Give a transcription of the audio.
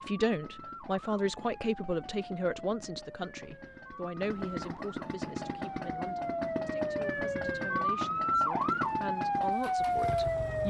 If you don't, my father is quite capable of taking her at once into the country, though I know he has important business to keep him in London. Stick to your present determination, Basil, and I'll answer for it.